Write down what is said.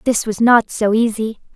This was not so easy.